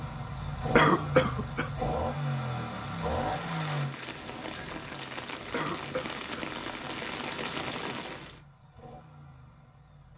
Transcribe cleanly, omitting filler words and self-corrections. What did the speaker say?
(no speech)